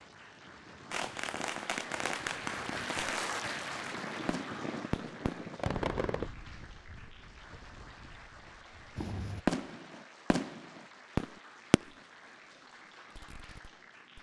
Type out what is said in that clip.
(no speech)